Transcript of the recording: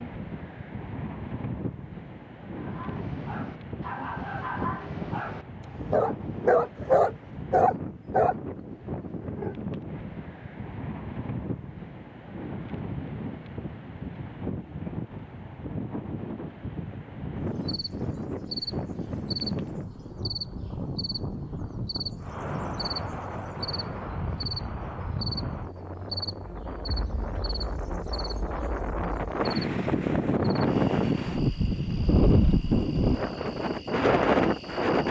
(no speech)